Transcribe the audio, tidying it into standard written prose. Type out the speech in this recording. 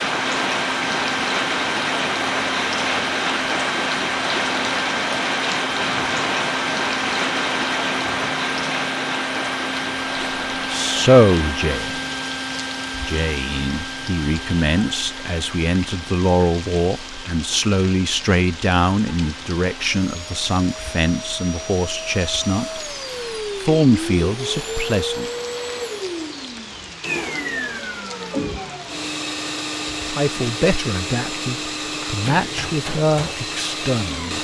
So, Jane, he recommenced as we entered the laurel walk and slowly strayed down in the direction of the sunk fence and the horse chestnut. Thornfields are pleasant. I feel better adapted to match with her externally.